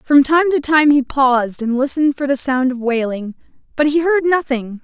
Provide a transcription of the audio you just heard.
From time to time he paused and listened for the sound of wailing, but he heard nothing.